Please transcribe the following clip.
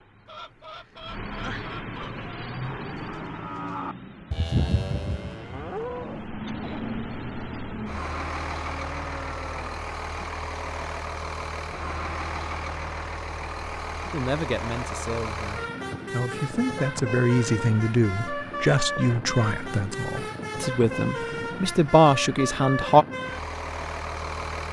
You'll never get men to sail with me. Now, if you think that's a very easy thing to do, just you try it, that's all. With them, Mr. Barr shook his hand hot.